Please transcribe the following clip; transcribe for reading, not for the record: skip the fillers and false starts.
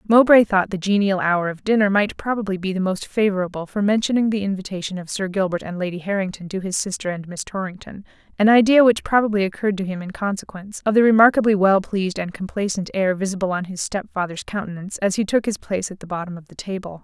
Mowbray thought the genial hour of dinner might probably be the most favourable for mentioning the invitation of Sir Gilbert and Lady Harrington to his sister and Miss Torrington, an idea which probably occurred to him in consequence of the remarkably well-pleased and complacent air visible on his stepfather's countenance as he took his place at the bottom of the table.